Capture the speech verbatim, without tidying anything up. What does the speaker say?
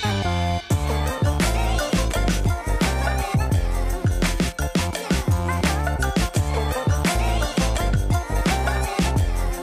(no speech)